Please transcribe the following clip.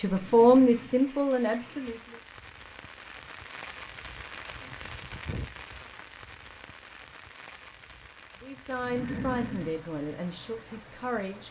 To perform this simple and absolutely these signs frightened Edwin and shook his courage